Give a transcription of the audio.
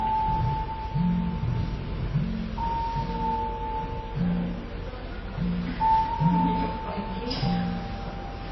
(no speech)